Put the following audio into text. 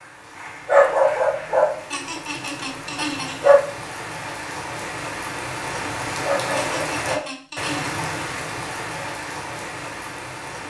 (no speech)